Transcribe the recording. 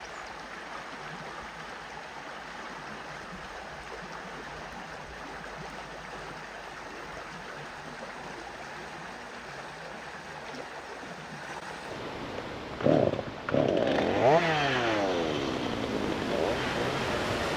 (no speech)